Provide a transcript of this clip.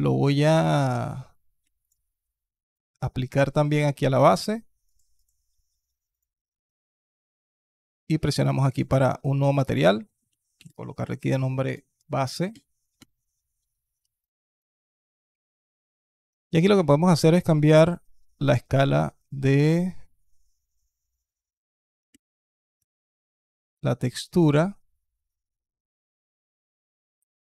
Lo voy a aplicar también aquí a la base. Y presionamos aquí para un nuevo material. Colocarle aquí de nombre base. Y aquí lo que podemos hacer es cambiar la escala de la textura